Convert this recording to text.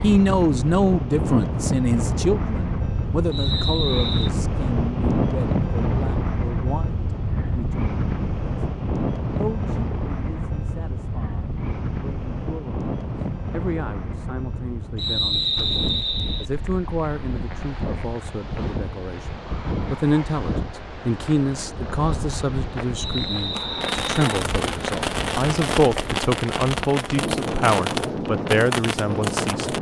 He knows no difference in his children, whether the color of their skin is red or black or white, returned the Prince. Oh, chiefly is he satisfied with your eyes. Every eye was simultaneously bent on his person, as if to inquire into the truth or falsehood of the declaration, with an intelligence and keenness that caused the subject of their scrutiny to tremble for the result. Eyes of both betoken untold deeps of power, but there the resemblance ceased.